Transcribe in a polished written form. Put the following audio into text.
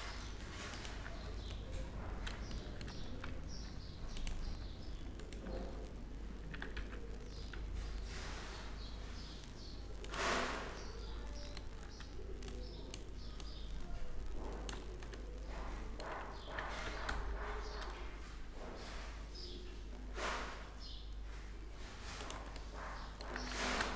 (no speech)